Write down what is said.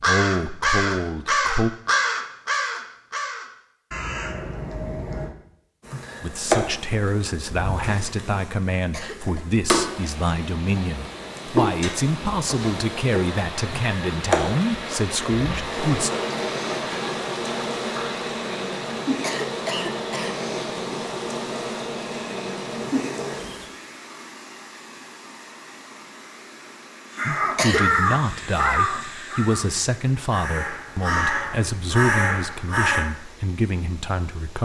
Oh, cold Coke. With such terrors as thou hast at thy command, for this is thy dominion. Why, it's impossible to carry that to Camden Town, said Scrooge. Who did not die. He was a second father, moment, as observing his condition and giving him time to recover.